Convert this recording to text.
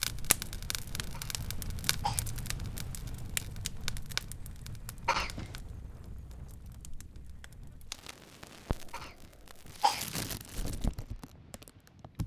(no speech)